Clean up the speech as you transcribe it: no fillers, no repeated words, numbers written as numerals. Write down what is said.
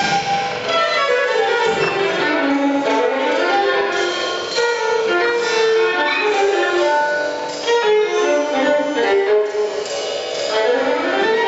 (no speech)